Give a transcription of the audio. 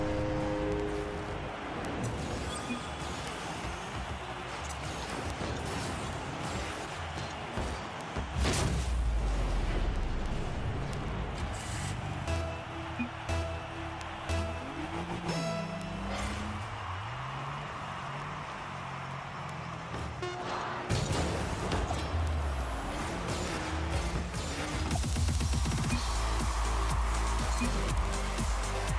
(no speech)